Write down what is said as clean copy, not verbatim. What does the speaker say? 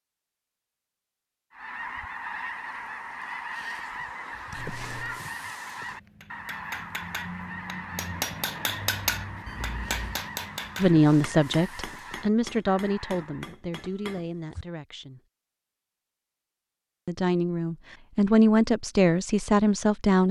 On the subject, and Mr. Daubeny told them that their duty lay in that direction. The dining room, and when he went upstairs he sat himself down